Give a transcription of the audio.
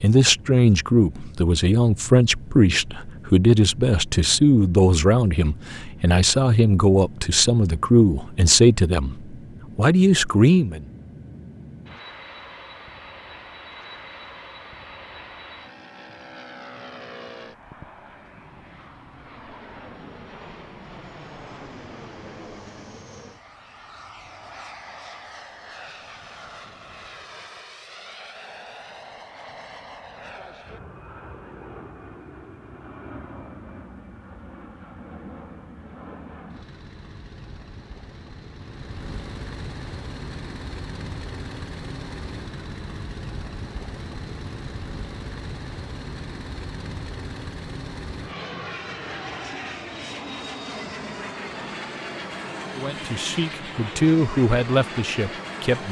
In this strange group, there was a young French priest who did his best to soothe those around him, and I saw him go up to some of the crew and say to them, "Why do you scream?" Went to seek the two who had left the ship, kept